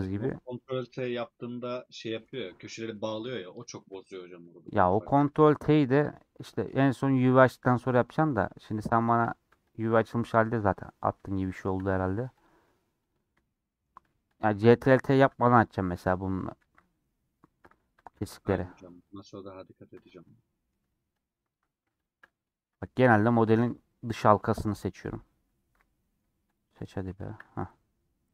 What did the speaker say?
gibi. Ctrl T yaptığında şey yapıyor ya, köşeleri bağlıyor ya, o çok bozuyor hocam. Ya o Ctrl T'yi de işte en son UI açtıktan sonra yapacaksın da şimdi sen bana UI açılmış halde zaten attığın gibi bir şey oldu herhalde. Yani Ctrl T yapmadan açacağım mesela bunun kesikleri. Nasıl daha dikkat edeceğim. Bak genelde modelin dış halkasını seçiyorum. Seç hadi be. Heh.